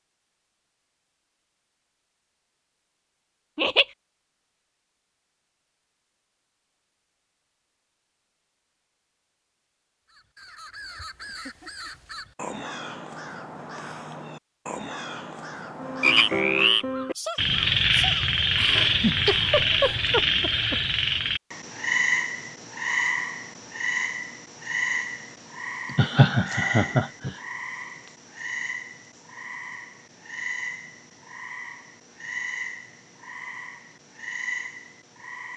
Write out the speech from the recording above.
(no speech)